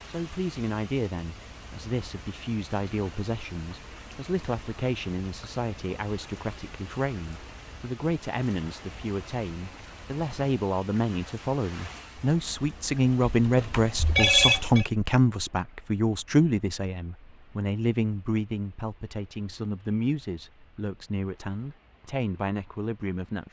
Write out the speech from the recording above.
So pleasing an idea then, as this of diffused ideal possessions, has little application in a society aristocratically framed, for the greater eminence the few attain, the less able are the many to follow them. No sweet-singing Robin Redbreast or soft-honking canvasback for yours truly this AM, when a living, breathing, palpitating son of the Muses lurks near at hand, attained by an equilibrium of natural